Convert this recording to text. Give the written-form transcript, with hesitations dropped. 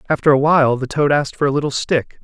After a while, the toad asked for a little stick.